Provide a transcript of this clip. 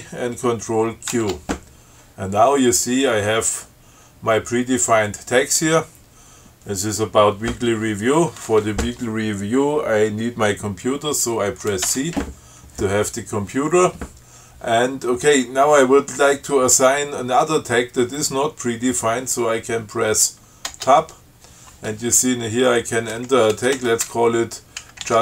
and Control Q. And now you see I have my predefined tags here. This is about weekly review. For the weekly review I need my computer, so I press C to have the computer. And okay, now I would like to assign another tag that is not predefined, so I can press Tab. And you see here I can enter a tag, let's call it